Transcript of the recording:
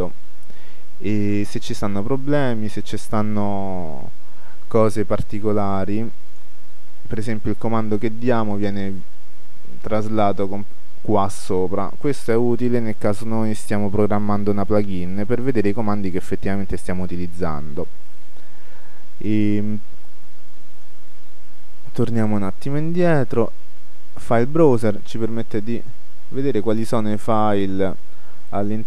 e se ci stanno problemi, se ci stanno cose particolari. Per esempio il comando che diamo viene traslato qua sopra. Questo è utile nel caso noi stiamo programmando una plugin, per vedere i comandi che effettivamente stiamo utilizzando. Torniamo un attimo indietro. File browser ci permette di vedere quali sono i file all'interno